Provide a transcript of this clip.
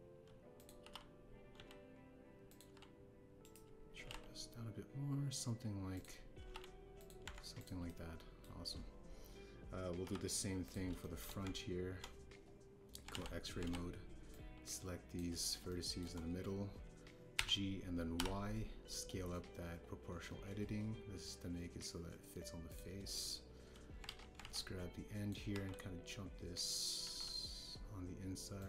Drop this down a bit more, something like that. Awesome. We'll do the same thing for the front here. Go X-ray mode. Select these vertices in the middle. G and then Y. Scale up that proportional editing. This is to make it so that it fits on the face. Let's grab the end here and kind of jump this on the inside.